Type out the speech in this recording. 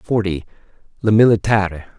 40. Le Militare.